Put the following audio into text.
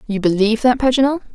You believe that, Paganel?